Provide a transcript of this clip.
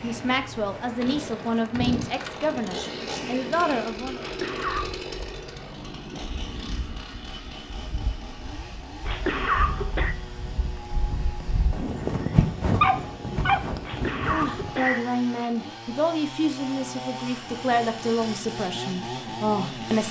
Miss Maxwell, as the niece of one of Maine's ex-governors and the daughter of one of cried the dying man, with all the effusiveness of a grief declared after long suppression. Oh, and